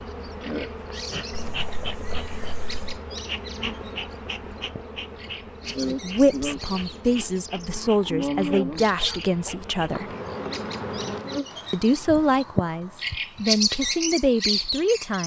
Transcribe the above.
Whips upon the faces of the soldiers as they dashed against each other. Do so likewise, then kissing the baby 3 times,